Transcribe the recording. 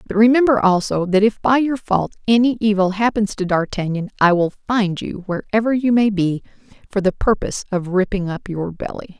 But remember also that if by your fault any evil happens to D'Artagnan, I will find you wherever you may be for the purpose of ripping up your belly."